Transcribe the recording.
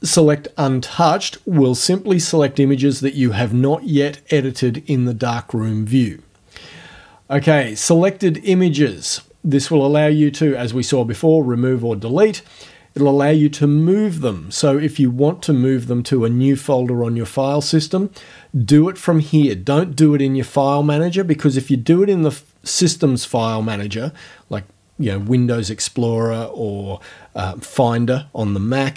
select untouched will simply select images that you have not yet edited in the darkroom view. Okay, selected images. This will allow you to, as we saw before, remove or delete. It'll allow you to move them. So if you want to move them to a new folder on your file system, do it from here. Don't do it in your file manager, because if you do it in the system's file manager, like Windows Explorer or Finder on the Mac,